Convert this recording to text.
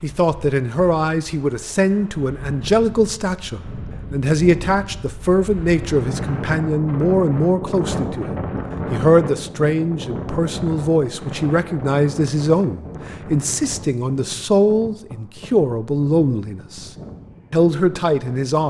He thought that in her eyes he would ascend to an angelical stature, and as he attached the fervent nature of his companion more and more closely to him, he heard the strange impersonal voice which he recognized as his own, insisting on the soul's incurable loneliness. He held her tight in his arms.